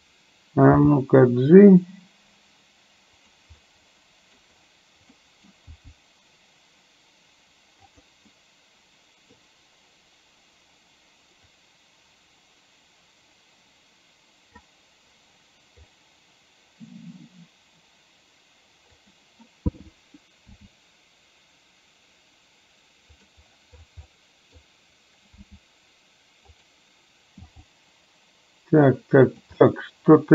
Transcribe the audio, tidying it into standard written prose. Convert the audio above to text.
А ну-ка, G. Так, что-то